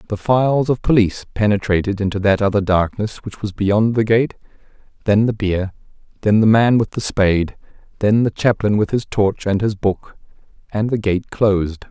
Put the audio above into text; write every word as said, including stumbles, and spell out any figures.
The files of police penetrated into that other darkness which was beyond the gate, then the bier, then the man with the spade, then the chaplain with his torch and his book, and the gate closed.